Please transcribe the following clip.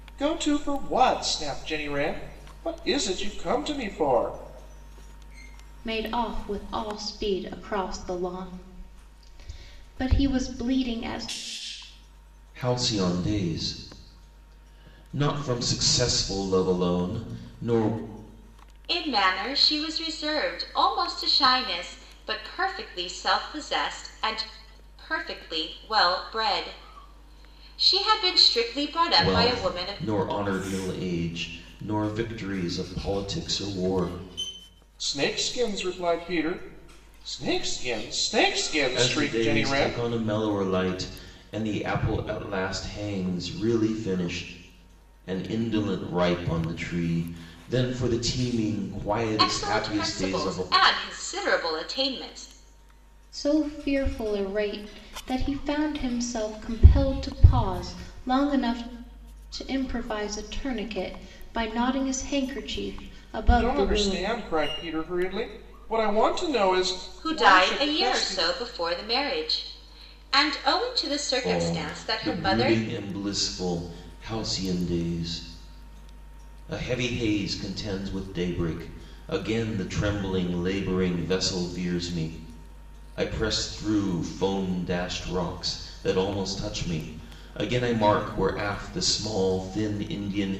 "Go to for what?" snapped Jenny Wren. "What is it you've come to me for?" Made off with all speed across the lawn. But he was bleeding as halcyon days, not from successful love alone, nor... In manner she was reserved, almost to shyness, but perfectly self-possessed and perfectly well-bred. She had been strictly brought up by a woman of... nor honored middle age, nor victories of politics or war. "Snakeskins," replied Peter. "Snakeskins, snakeskins," shrieked Jenny Wren. As the days take on a mellower light, and the apple at last hangs, really finished, and indolent ripe on the tree, then for the teeming, quietest, happiest days of all... and considerable attainments. So fearful a rate that he found himself compelled to pause long enough to improvise a tourniquet by knotting his handkerchief above the wound. "I don't understand," cried Peter hurriedly. "What I want to know is..." Who died a year or so before the marriage. And owing to the circumstance that her mother... the brooding and blissful halcyon days. A heavy haze contends with daybreak. Again the trembling, laboring vessel veers me. I press through foam-dashed rocks that almost touch me. Again I mark where aft the small, thin Indian